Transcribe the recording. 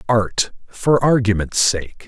art for argument's sake.